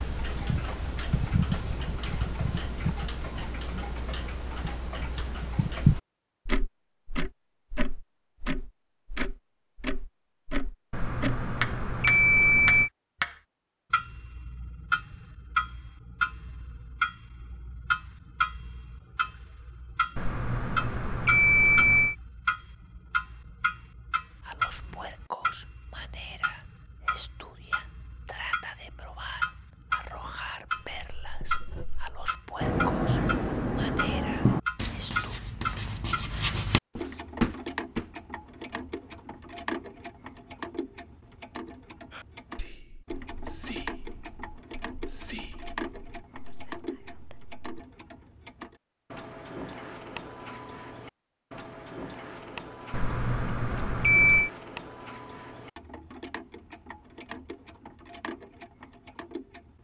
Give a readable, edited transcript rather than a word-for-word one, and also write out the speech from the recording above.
A los puercos, manera, estudia, trata de probar, arrojar perlas. A los puercos, manera, estudia. Sí, sí, sí.